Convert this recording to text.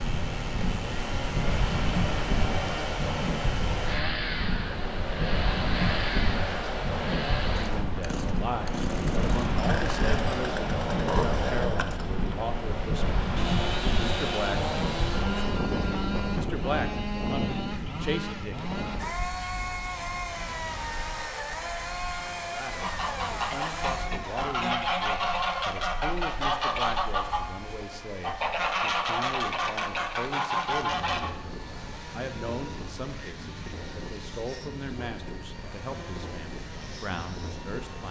That's a lie. Among all the slave dealers in all of South Carolina were the author of this one. Mr. Black was the most rewarded. Mr. Black, hungry, chasing Dickens. Ladder was thrown across the water ringed river. But as cruel as Mr. Black was to runaway slaves, his family was almost wholly supported by him. I have known, in some cases, that they stole from their masters to help this family. Brown was nursed by